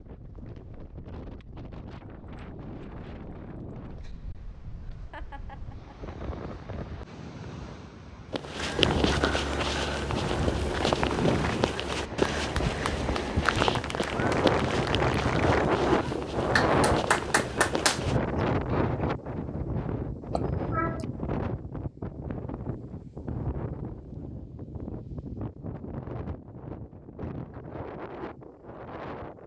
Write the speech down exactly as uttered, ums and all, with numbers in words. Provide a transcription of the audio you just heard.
(no speech)